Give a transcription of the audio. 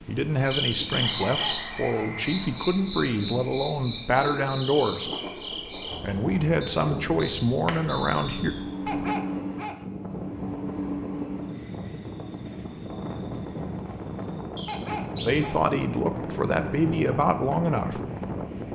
He didn't have any strength left. Poor old chief, he couldn't breathe, let alone batter down doors. And we'd had some choice morning around here. They thought he'd looked for that baby about long enough.